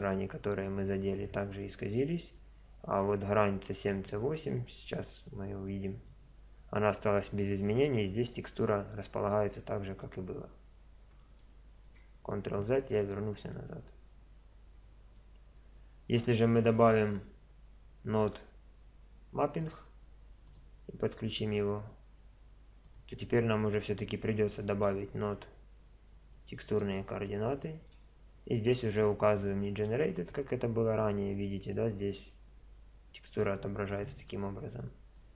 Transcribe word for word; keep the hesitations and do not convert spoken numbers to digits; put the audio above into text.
грани, которые мы задели, также исказились. А вот грань си семь си восемь, сейчас мы ее увидим, она осталась без изменений. Здесь текстура располагается так же, как и было. контрол зет, я вернулся назад. Если же мы добавим нод mapping и подключим его, то теперь нам уже все-таки придется добавить нод текстурные координаты. И здесь уже указываем не generated, как это было ранее, видите, да, здесь текстура отображается таким образом.